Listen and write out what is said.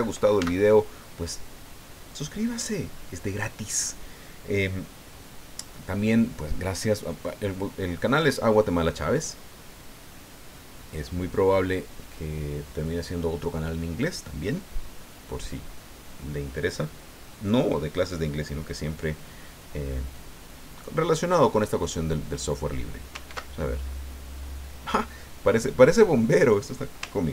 ha gustado el video, pues suscríbase, es de gratis. También, pues gracias. El canal es Guatemala Chávez. Es muy probable que termine siendo otro canal en inglés también, por si le interesa. No de clases de inglés, sino que siempre relacionado con esta cuestión del software libre. A ver. ¡Ja! Parece bombero. Esto está cómico.